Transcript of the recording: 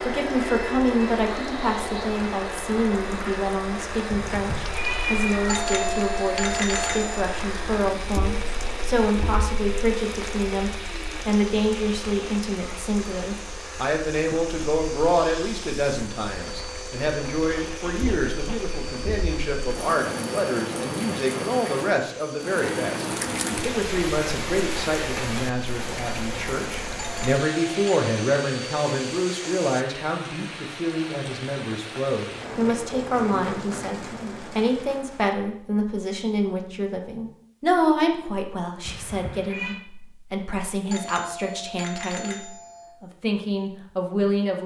Forgive me for coming, but I couldn't pass the day without seeing you, he went on, speaking French, as he always did to avoid using the stiff Russian plural form, so impossibly frigid between them, and the dangerously intimate singular. I have been able to go abroad at least a dozen times, and have enjoyed for years the beautiful companionship of art and letters and music and all the rest of the very best. It was 3 months of great excitement in Nazareth Avenue Church. Never before had Reverend Calvin Bruce realized how deep the feeling of his members flowed. We must take our line, he said. Anything's better than the position in which you're living. No, I'm quite well, she said, getting up and pressing his outstretched hand tightly. Of thinking, of willing, of